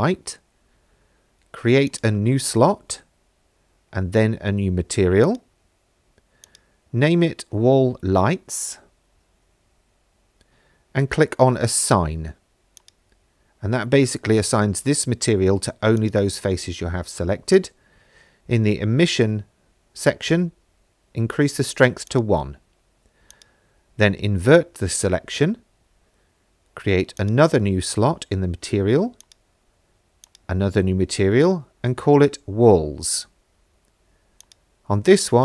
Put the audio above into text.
Right. Create a new slot and then a new material. Name it wall lights and click on assign. And that basically assigns this material to only those faces you have selected. In the emission section, increase the strength to 1. Then invert the selection. Create another new slot in the material. Another new material and call it walls. On this one,